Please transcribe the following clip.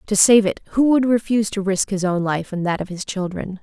To save it, who would refuse to risk his own life and that of his children?